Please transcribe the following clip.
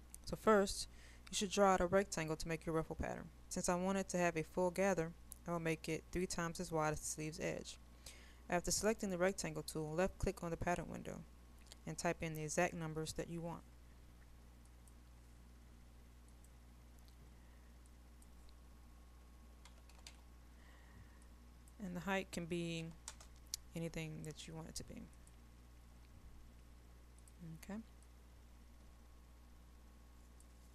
So first, you should draw out a rectangle to make your ruffle pattern. Since I want it to have a full gather, I will make it 3 times as wide as the sleeve's edge. After selecting the rectangle tool, left click on the pattern window and type in the exact numbers that you want. And the height can be anything that you want it to be. Okay.